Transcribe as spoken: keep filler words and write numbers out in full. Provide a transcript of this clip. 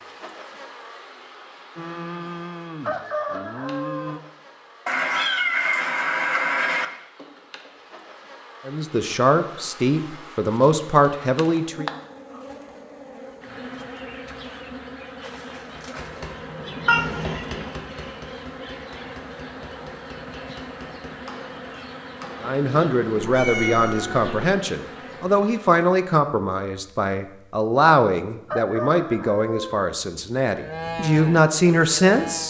The sharp, steep, for the most part heavily treated. nine hundred was rather beyond his comprehension, although he finally compromised by allowing that we might be going as far as Cincinnati. You've not seen her since?